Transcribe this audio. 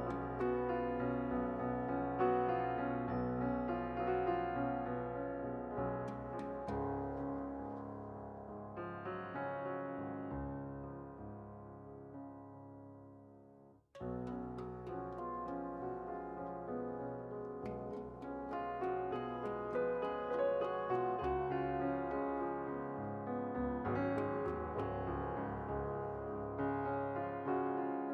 (no speech)